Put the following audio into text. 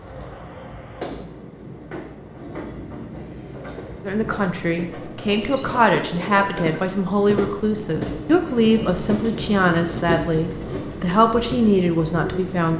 in the country came to a cottage inhabited by some holy recluses. He took leave of Simplicianus sadly. The help which he needed was not to be found